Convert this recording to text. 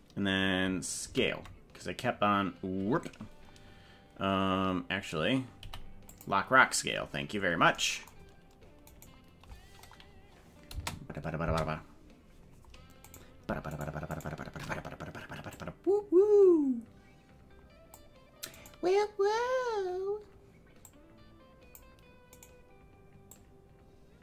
And then scale, because I kept on, whoop. Actually, lock rock scale, thank you very much. Woo woo. Woo woo.